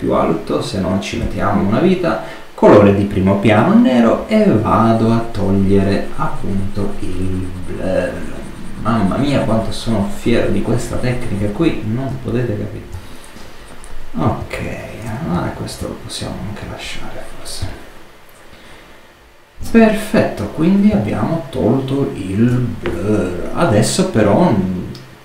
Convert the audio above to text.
più alto, se no ci mettiamo una vita, colore di primo piano nero, e vado a togliere appunto il blur. Mamma mia quanto sono fiero di questa tecnica qui, non potete capire. Ok, questo lo possiamo anche lasciare forse. Perfetto, quindi abbiamo tolto il blur. Adesso però